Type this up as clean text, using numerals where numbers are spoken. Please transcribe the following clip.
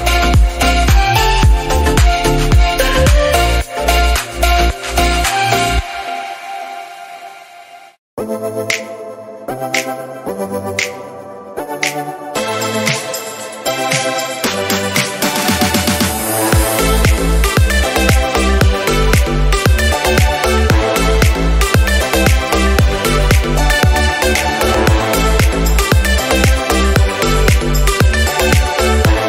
(no speech)